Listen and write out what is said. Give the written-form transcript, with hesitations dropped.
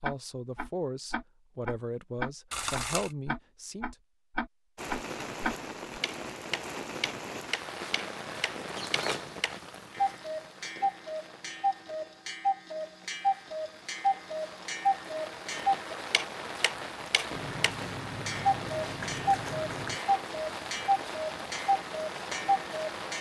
Also, the force, whatever it was, that held me seemed...